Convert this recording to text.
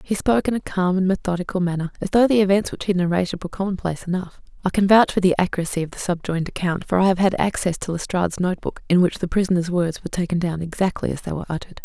He spoke in a calm and methodical manner, as though the events which he narrated were commonplace enough. I can vouch for the accuracy of the subjoined account, for I have had access to Lestrade's notebook, in which the prisoner's words were taken down exactly as they were uttered.